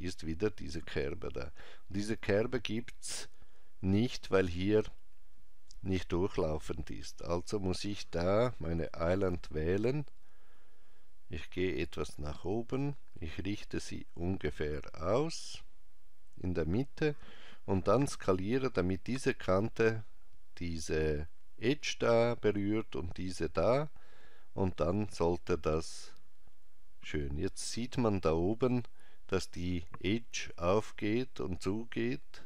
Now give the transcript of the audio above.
ist wieder diese Kerbe da. Und diese Kerbe gibt es nicht, weil hier nicht durchlaufend ist. Also muss ich da meine Island wählen. Ich gehe etwas nach oben, ich richte sie ungefähr aus, in der Mitte, und dann skaliere, damit diese Kante diese Edge da berührt und diese da, und dann sollte das schön. Jetzt sieht man da oben, dass die Edge aufgeht und zugeht.